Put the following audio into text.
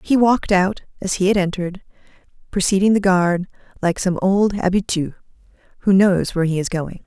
He walked out as he had entered, preceding the guard like some old habitué who knows where he is going.